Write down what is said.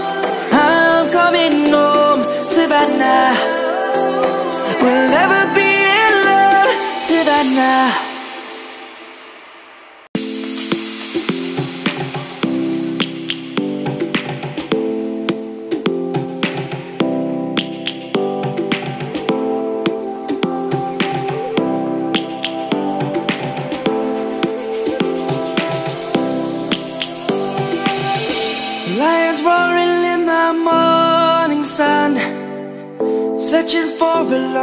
I'm coming home, Savannah. We'll never be alone, Savannah. Lions roaring in the morning sun, searching for a